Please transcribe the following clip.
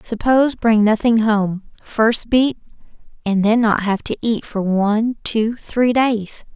Suppose bring nothing home, first beat, and then not have to eat for 1, 2, 3 days.